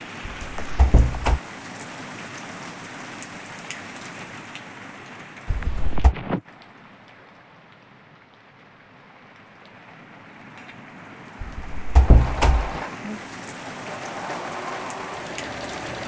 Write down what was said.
(no speech)